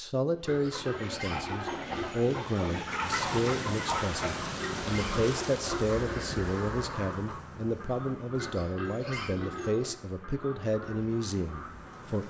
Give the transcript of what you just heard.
solitary circumstances, old Grummet, still inexpressive, and the face that stared at the ceiling of his cabin, and the problem of his daughter might have been the face of a pickled head in a museum, for